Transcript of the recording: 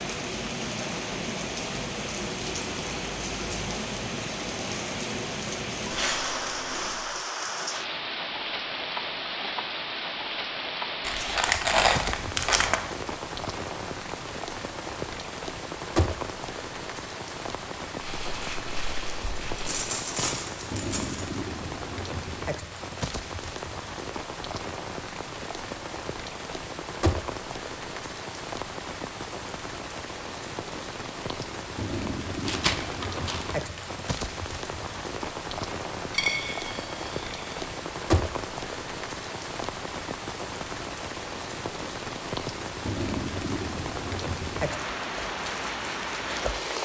(no speech)